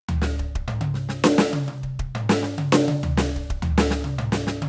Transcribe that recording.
(no speech)